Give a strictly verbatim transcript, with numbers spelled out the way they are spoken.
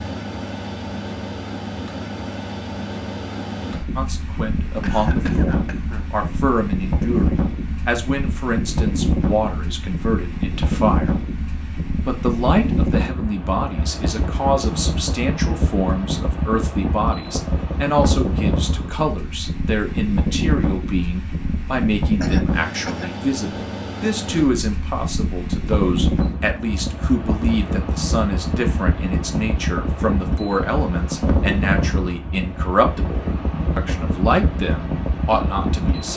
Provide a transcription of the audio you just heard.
Consequent upon the former are firm and enduring, as when, for instance, water is converted into fire. But the light of the heavenly bodies is a cause of substantial forms of earthly bodies, and also gives to colors their immaterial being by making them actually visible. This too is impossible to those, at least, who believe that the sun is different in its nature from the four elements and naturally incorruptible. The production of light, then, ought not to be a